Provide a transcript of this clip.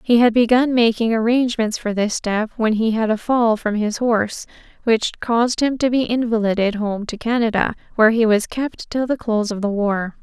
He had begun making arrangements for this step when he had a fall from his horse, which caused him to be invalided home to Canada, where he was kept till the close of the war.